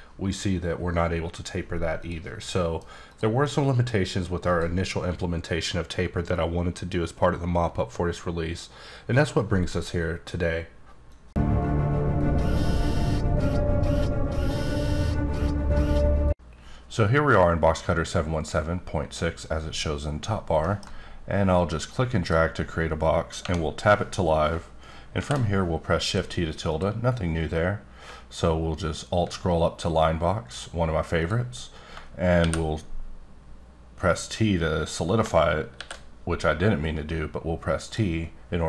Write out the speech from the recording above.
we see that we're not able to taper that either. So there were some limitations with our initial implementation of taper that I wanted to do as part of the mop-up for this release, and that's what brings us here today. So here we are in Boxcutter 717.6 as it shows in the top bar, and I'll just click and drag to create a box, and we'll tap it to live, and from here we'll press Shift T to tilde, nothing new there. So we'll just Alt scroll up to line box, one of my favorites, and we'll press T to solidify it, which I didn't mean to do, but we'll press T in order